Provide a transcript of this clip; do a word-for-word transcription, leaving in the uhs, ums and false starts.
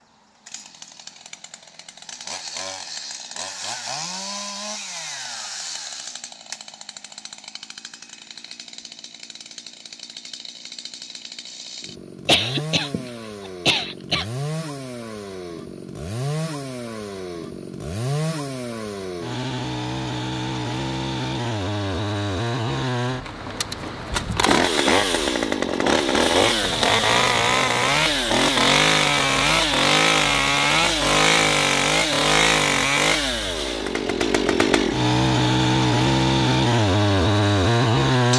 (no speech)